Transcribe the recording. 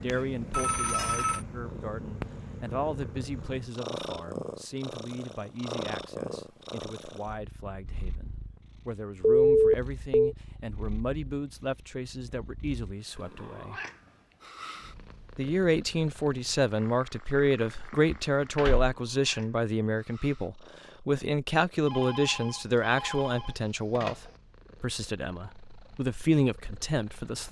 dairy and poultry yard and herb garden, and all the busy places of the farm seemed to lead by easy access into its wide flagged haven, where there was room for everything and where muddy boots left traces that were easily swept away. The year 1847 marked a period of great territorial acquisition by the American people, with incalculable additions to their actual and potential wealth, persisted Emma, with a feeling of contempt for the